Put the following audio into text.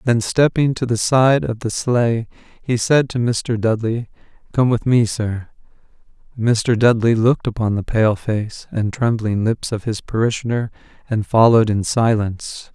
Then stepping to the side of the sleigh, he said to Mr. Dudley, "Come with me, sir." Mr. Dudley looked upon the pale face and trembling lips of his parishioner and followed in silence.